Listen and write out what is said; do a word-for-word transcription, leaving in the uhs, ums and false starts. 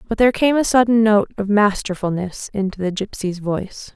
but there came a sudden note of masterfulness into the gypsy's voice.